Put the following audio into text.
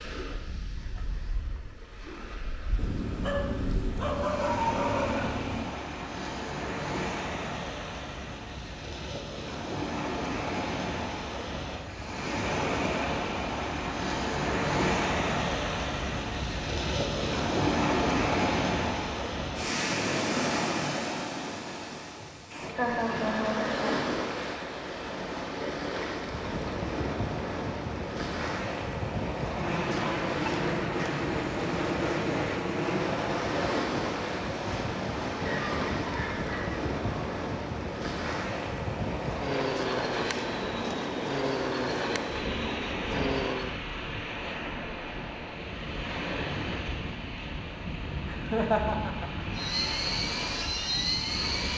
(no speech)